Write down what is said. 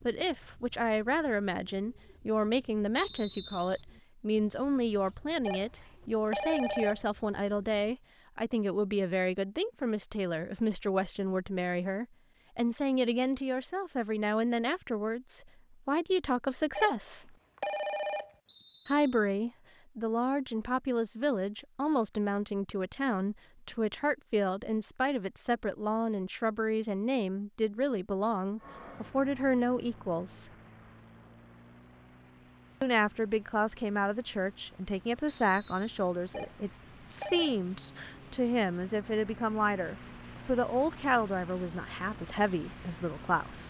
But if, which I rather imagine, your making the match, as you call it, means only your planning it, you're saying to yourself one idle day, I think it would be a very good thing for Miss Taylor if Mr. Weston were to marry her, and saying it again to yourself every now and then afterwards, why do you talk of success? Highbury, the large and populous village, almost amounting to a town, to which Hartfield, in spite of its separate lawn and shrubberies and name, did really belong, afforded her no equals. Soon after, Big Klaus came out of the church, and taking up the sack on his shoulders, it seemed to him as if it had become lighter, for the old cattle driver was not half as heavy as Little Klaus.